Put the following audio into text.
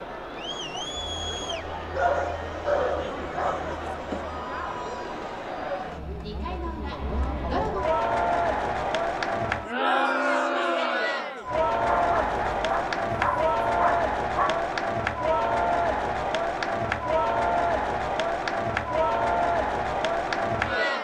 (no speech)